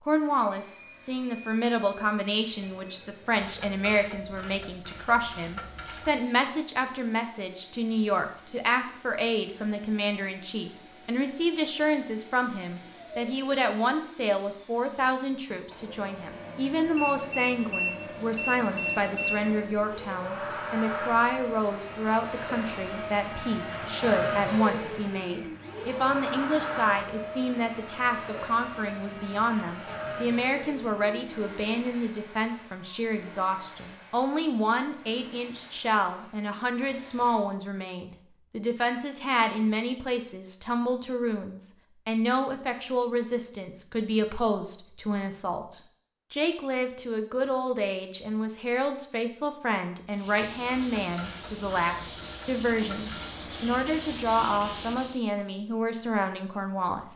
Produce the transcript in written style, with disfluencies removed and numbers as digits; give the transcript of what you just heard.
Cornwallis, seeing the formidable combination which the French and Americans were making to crush him, sent message after message to New York to ask for aid from the commander in chief, and received assurances from him that he would at once sail with 4,000 troops to join him. Even the most sanguine were silenced by the surrender of Yorktown, and a cry arose throughout the country that peace should at once be made. If on the English side it seemed that the task of conquering was beyond them, the Americans were ready to abandon the defense from sheer exhaustion. Only one 8-inch shell and 100 small ones remained. The defenses had in many places tumbled to ruins, and no effectual resistance could be opposed to an assault. Jake lived to a good old age and was Harold's faithful friend and right-hand man to the last. Diversion, in order to draw off some of the enemy who were surrounding Cornwallis.